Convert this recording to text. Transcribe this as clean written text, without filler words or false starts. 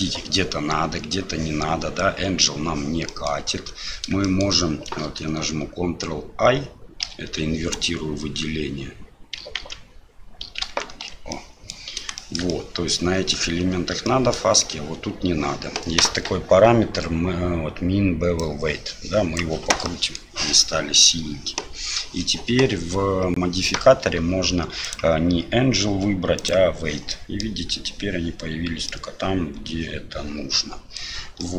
Где-то надо, где-то не надо, да, Angel нам не катит. Мы можем, вот я нажму Ctrl-I, это инвертирую выделение. Вот, то есть на этих элементах надо фаски, а вот тут не надо. Есть такой параметр, вот min bevel weight, да, мы его покрутим, они стали синенькие. И теперь в модификаторе можно не Angel выбрать, а weight. И видите, теперь они появились только там, где это нужно.